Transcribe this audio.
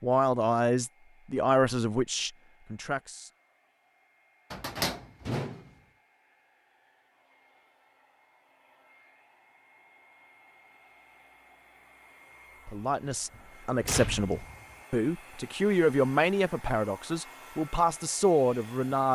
wild eyes, the irises of which contracts. Politeness unexceptionable, who, to cure you of your mania for paradoxes, will pass the sword of Renard